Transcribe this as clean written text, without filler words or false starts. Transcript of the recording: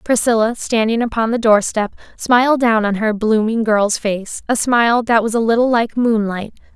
Priscilla, standing upon the doorstep, smiled down on her blooming girl's face, a smile that was a little like moonlight,